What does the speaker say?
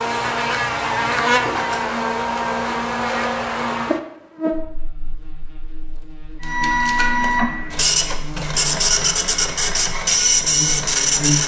(no speech)